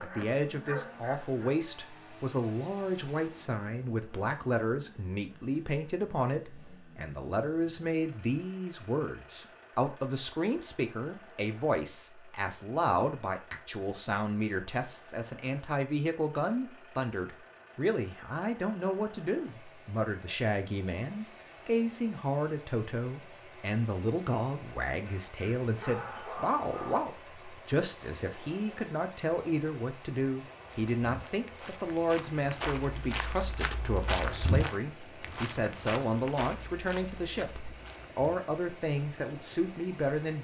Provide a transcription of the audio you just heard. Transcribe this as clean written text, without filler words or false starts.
At the edge of this awful waste was a large white sign with black letters neatly painted upon it, and the letters made these words. Out of the screen speaker, a voice, as loud by actual sound meter tests as an anti-vehicle gun, thundered. "Really, I don't know what to do," muttered the Shaggy Man, gazing hard at Toto, and the little dog wagged his tail and said, "Wow, wow," just as if he could not tell either what to do. He did not think that the Lords Master were to be trusted to abolish slavery. He said so on the launch, returning to the ship. "Or other things that would suit me better than